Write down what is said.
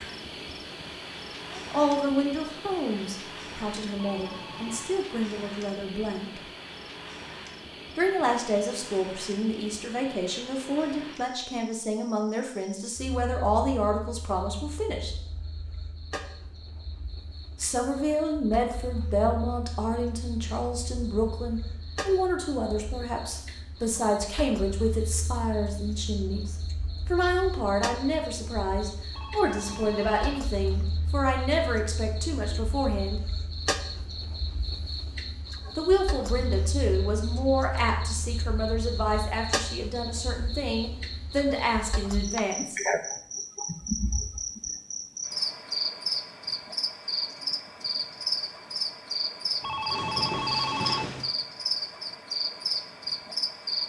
All the window homes, pouted her mother, and still Brenda looked rather blank. During the last days of school preceding the Easter vacation, the four did much canvassing among their friends to see whether all the articles promised were finished. Somerville, Medford, Belmont, Arlington, Charleston, Brooklyn, and one or two others perhaps, besides Cambridge with its spires and chimneys. For my own part, I'm never surprised or disappointed about anything, for I never expect too much beforehand. The willful Brenda, too, was more apt to seek her mother's advice after she had done a certain thing than to ask it in advance.